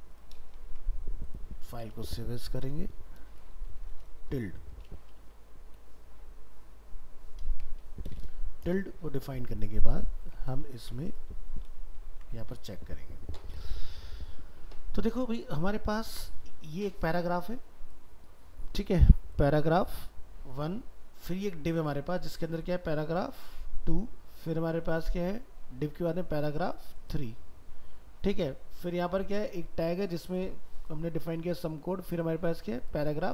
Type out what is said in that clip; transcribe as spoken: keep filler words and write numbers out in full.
File को save as करेंगे, tilde tilde को डिफाइन करने के बाद हम इसमें यहाँ पर चेक करेंगे। तो देखो भाई हमारे पास ये एक पैराग्राफ है, ठीक है, पैराग्राफ वन, फिर एक डिव हमारे पास जिसके अंदर क्या है पैराग्राफ टू, फिर हमारे पास क्या है डिव के बाद में पैराग्राफ थ्री, ठीक है, फिर यहाँ पर क्या है एक टैग है जिसमें हमने डिफाइन किया सम कोड, फिर हमारे पास क्या है पैराग्राफ